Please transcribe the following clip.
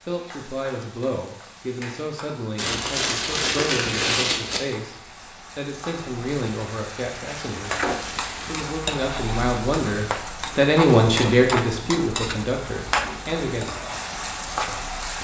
Philip's reply was a blow, given so suddenly and planted so strongly in the conductor's face, that it sent him reeling over a fat passenger, who was looking up in mild wonder that anyone should dare to dispute with the conductor, and against